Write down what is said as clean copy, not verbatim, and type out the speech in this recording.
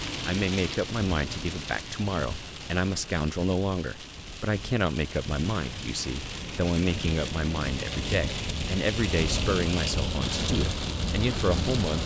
I may make up my mind to give it back tomorrow, and I'm a scoundrel no longer. But I cannot make up my mind, you see, though I'm making up my mind every day, and every day spurring myself on to do it. And yet for a whole month